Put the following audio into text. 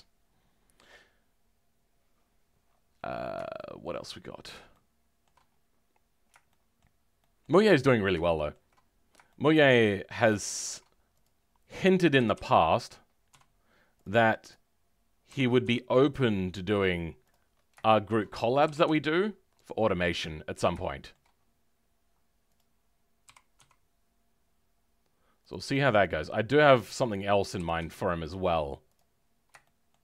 What else we got? Muye is doing really well, though. Muye has hinted in the past that he would be open to doing our group collabs that we do for automation at some point. So we'll see how that goes. I do have something else in mind for him as well.